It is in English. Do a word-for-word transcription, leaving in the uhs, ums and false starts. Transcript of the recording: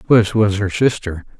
This was her sister,